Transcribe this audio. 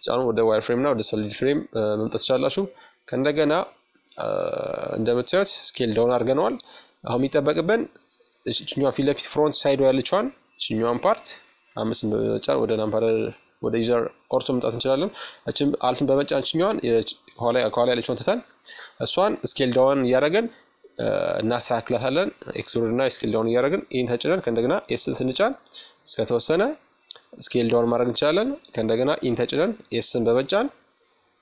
ጫኑ ወደ ዋየር ፍሬም እና ወደ ሶሊድ ፍሬም መምጣት ይችላልላችሁ ከእንደገና እንደምታዩት ስኬል ዳውን አድርገናል አሁን የሚጠበቅብን እቺኛው ፊት ለፊት ፍሮንት ሳይዱ ያለችዋን እቺኛዋን ፓርት 5 በመጫን ወደ ናምፓር ወደ ዩዘር ኦርቶ መምጣት እንችላለን እቺም አልትን በመጫን እቺኛዋን ኋላ ያለችዋን ተታን እሷን ስኬል ዳውን ያደረገን እናሳክላታለን ኤክስትሩድ እና ስኬል ዳውን ያደረገን ኢን ተጭነን ከእንደገና ኤስ ስንጫን እስከ ተወሰነ ስኬል ዳውን ማድረግ እንችላለን ከእንደገና ኢን ተጭነን ኤስን በመጫን